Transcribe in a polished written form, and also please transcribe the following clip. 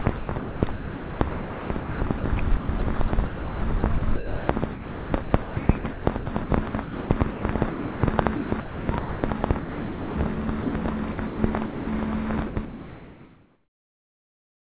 (no speech)